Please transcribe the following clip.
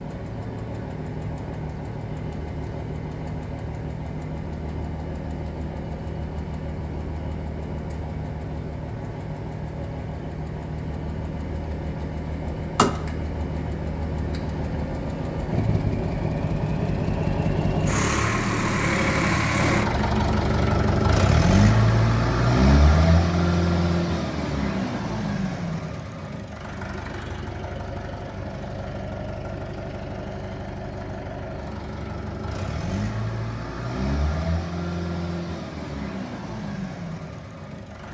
(no speech)